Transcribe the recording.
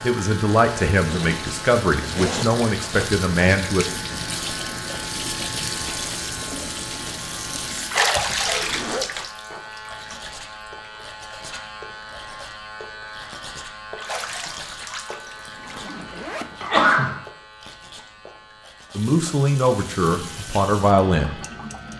It was a delight to him to make discoveries which no one expected a man to have. The Mussolini Overture upon her violin.